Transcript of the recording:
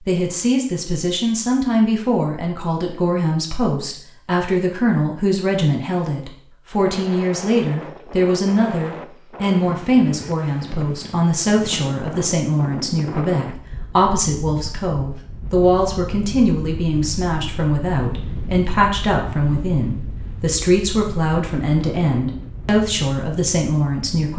They had seized this position some time before and called it Gorham's Post, after the colonel whose regiment held it. 14 years later, there was another and more famous Gorham's Post on the south shore of the St. Lawrence near Quebec, opposite Wolfe's Cove. The walls were continually being smashed from without and patched up from within. The streets were plowed from end to end, south shore of the St. Lawrence near